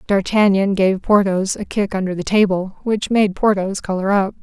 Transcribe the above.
D'Artagnan gave Porthos a kick under the table, which made Porthos color up.